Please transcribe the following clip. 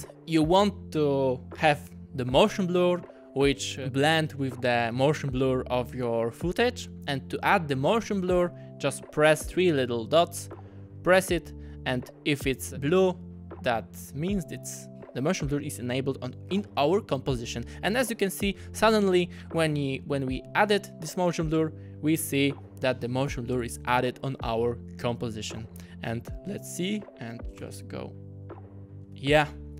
you want to have the motion blur which blend with the motion blur of your footage, and to add the motion blur just press 3 little dots, press it, and if it's blue that means the motion blur is enabled in our composition. And as you can see, suddenly when we added this motion blur, we see that the motion blur is added on our composition. And let's see, and just go, yeah,